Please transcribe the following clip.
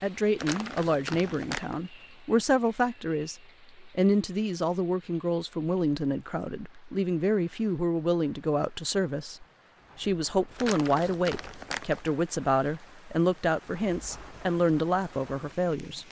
At Drayton, a large neighboring town, were several factories, and into these all the working girls from Willington had crowded, leaving very few who were willing to go out to service. She was hopeful and wide awake, kept her wits about her, and looked out for hints, and learned to laugh over her failures.